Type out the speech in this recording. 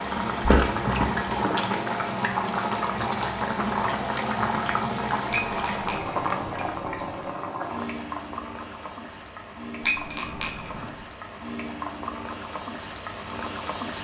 (no speech)